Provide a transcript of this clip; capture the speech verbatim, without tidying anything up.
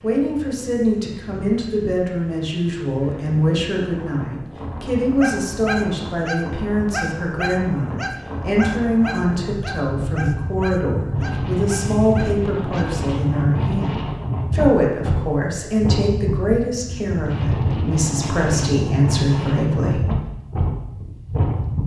Waiting for Sydney to come into the bedroom as usual and wish her good night, Kitty was astonished by the appearance of her grandmother, entering on tiptoe from the corridor with a small paper parcel in her hand. "Show it, of course, and take the greatest care of it," Missus Presty answered gravely.